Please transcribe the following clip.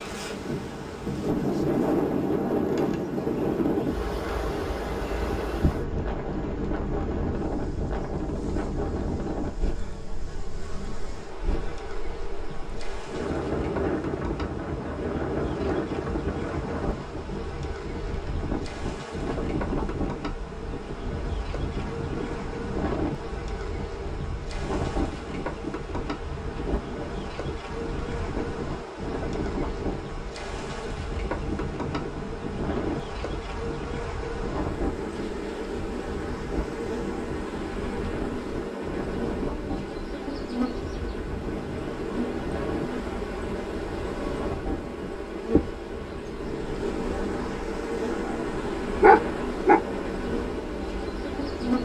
(no speech)